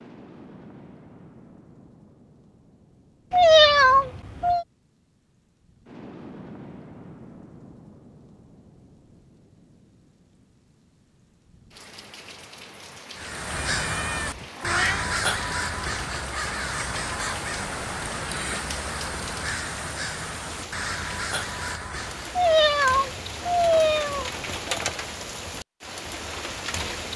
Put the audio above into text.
(no speech)